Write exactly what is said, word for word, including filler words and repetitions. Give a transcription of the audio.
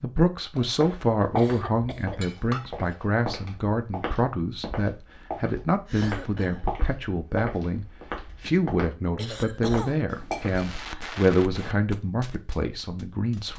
The brooks were so far overhung at their brinks by grass and garden produce that, had it not been for their perpetual babbling, few would have noticed that they were there, and where there was a kind of market place on the greensward.